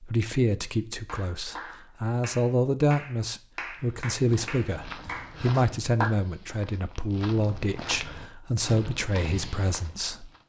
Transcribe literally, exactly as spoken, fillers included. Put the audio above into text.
but he feared to keep too close, as, although the darkness would conceal his figure, he might at any moment tread in a pool or ditch, and so betray his presence.